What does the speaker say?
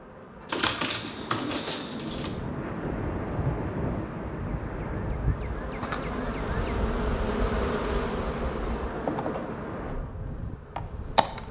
(no speech)